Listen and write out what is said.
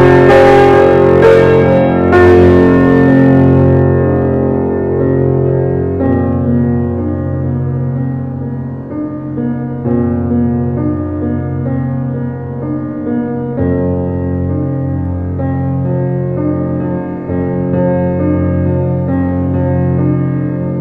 (no speech)